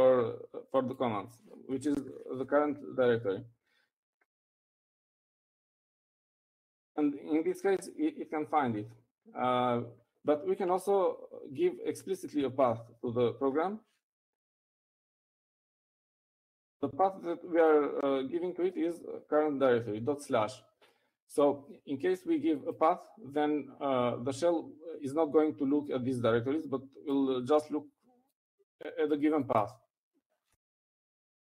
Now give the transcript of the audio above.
for the commands, which is the current directory. And in this case, it can find it. But we can also give explicitly a path to the program. The path that we are giving to it is current directory /. So in case we give a path, then the shell is not going to look at these directories, but will just look at the given path.